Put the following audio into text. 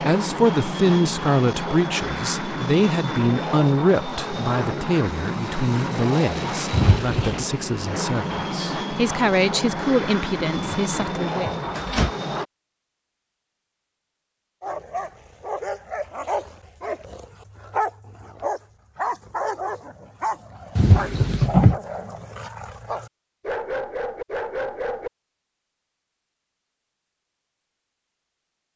As for the thin scarlet breeches, they had been unripped by the tailor between the legs and left at 6s and 7s. His courage, his cool impudence, his subtle wit.